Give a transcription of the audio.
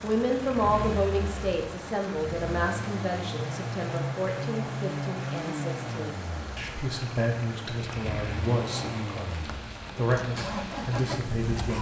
Women from all the voting states assembled at a mass convention September 14th, 15th, and 16th. Piece of bad news to Mr. Lowry was the record anticipated